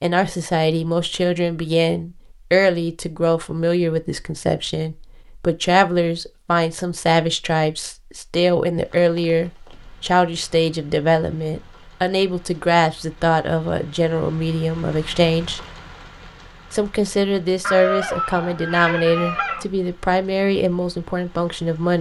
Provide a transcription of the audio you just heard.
In our society, most children begin early to grow familiar with this conception, but travelers find some savage tribes still in the earlier, childish stage of development, unable to grasp the thought of a general medium of exchange. Some consider this service, a common denominator, to be the primary and most important function of money.